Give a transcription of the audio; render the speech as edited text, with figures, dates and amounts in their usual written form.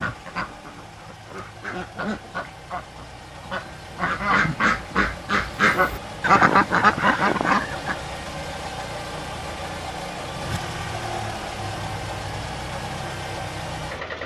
(no speech)